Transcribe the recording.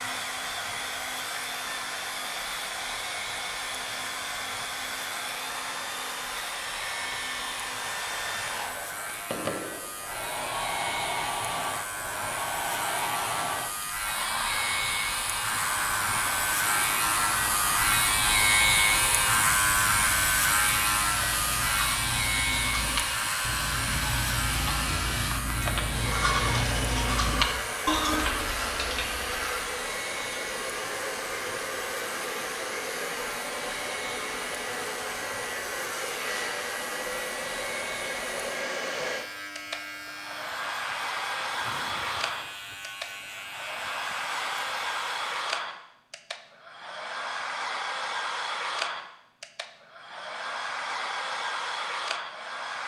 (no speech)